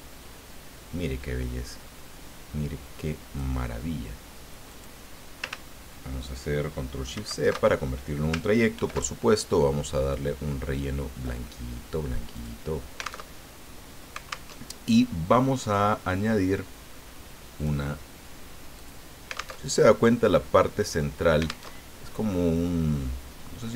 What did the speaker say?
Mire qué belleza, mire qué maravilla. Vamos a hacer Ctrl+Shift+C para convertirlo en un trayecto. Por supuesto, vamos a darle un relleno blanquito, blanquito. Y vamos a añadir una... Si se da cuenta, la parte central es como un...